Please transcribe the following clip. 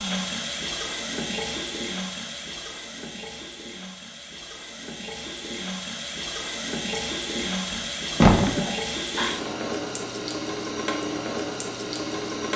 (no speech)